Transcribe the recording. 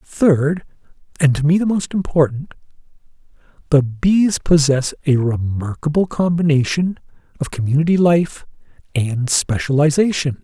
Third, and to me the most important, the bees possess a remarkable combination of community life and specialization.